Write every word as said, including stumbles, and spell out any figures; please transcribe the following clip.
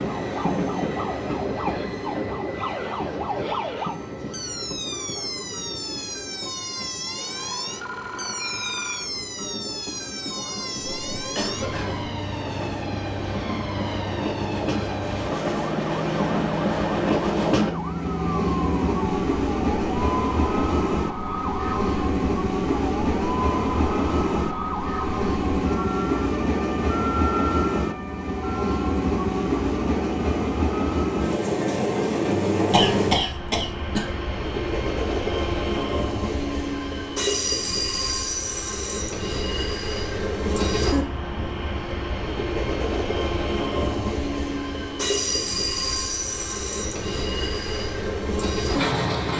(no speech)